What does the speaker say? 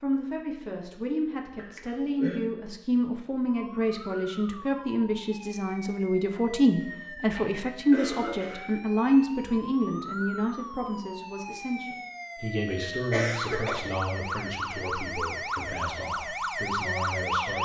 From the very first, William had kept steadily in view a scheme of forming a Grace Coalition to curb the ambitious designs of Louis XIV, and for effecting this object, an alliance between England and the United Provinces was essential. He gave a stirring, suppressed nod of friendship toward people who passed on.